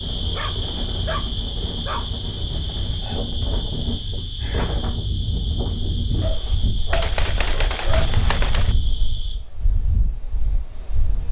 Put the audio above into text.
(no speech)